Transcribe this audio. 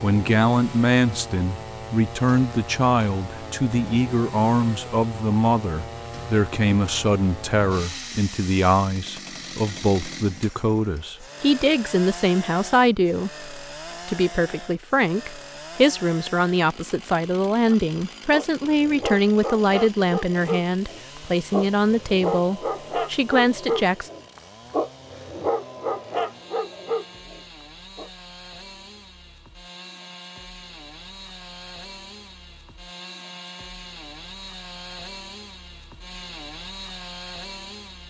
When gallant Manston returned the child to the eager arms of the mother, there came a sudden terror into the eyes of both the Dakotas. He digs in the same house I do. To be perfectly frank, his rooms were on the opposite side of the landing. Presently, returning with a lighted lamp in her hand, placing it on the table, she glanced at Jack's.